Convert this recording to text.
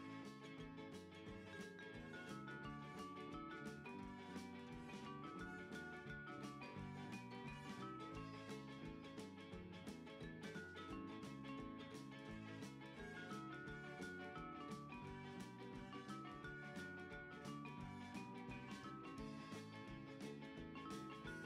(no speech)